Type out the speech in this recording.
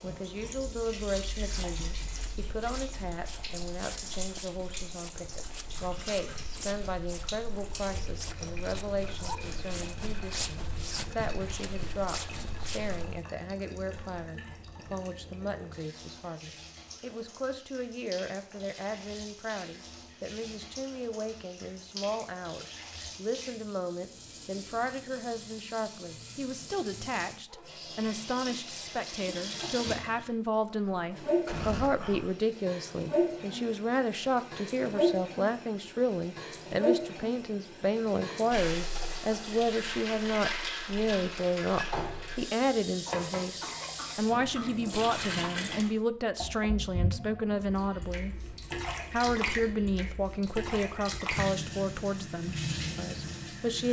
With his usual deliberation of movement, he put on his hat and went out to change the horses on picket, while Kate, stunned by the incredible crisis and the revelation concerning Hugh Dixon, sat where she had dropped, staring at the agate ware platter upon which the mutton grease was hardened. It was close to a year after their advent in Prouty that Mrs. Toomey awakened in the small hours, listened a moment, then prodded her husband sharply. He was still detached, an astonished spectator, still but half involved in life. Her heart beat ridiculously, and she was rather shocked to hear herself laughing shrilly at Mr. Panton's banal inquiry as to whether she had not nearly blown up. He added in some haste, "And why should he be brought to them, and be looked at strangely and spoken of inaudibly?" Howard appeared beneath, walking quickly across the polished floor towards them. But she